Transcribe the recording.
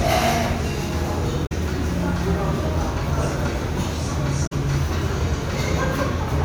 (no speech)